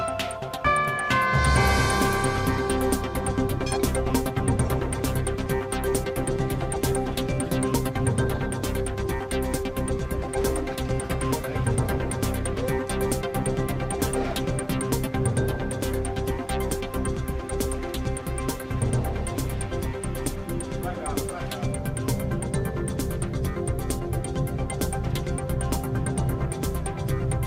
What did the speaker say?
(no speech)